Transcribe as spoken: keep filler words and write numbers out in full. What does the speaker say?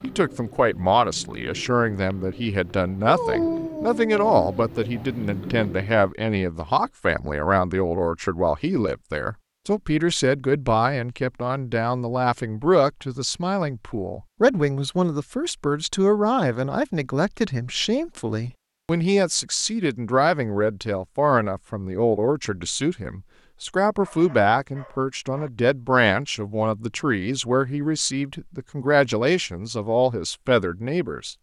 He took them quite modestly, assuring them that he had done nothing, nothing at all, but that he didn't intend to have any of the Hawk family around the old orchard while he lived there. So Peter said goodbye and kept on down the Laughing Brook to the Smiling Pool. Redwing was one of the first birds to arrive, and I've neglected him shamefully. When he had succeeded in driving Redtail far enough from the old orchard to suit him, Scrapper flew back and perched on a dead branch of one of the trees, where he received the congratulations of all his feathered neighbors.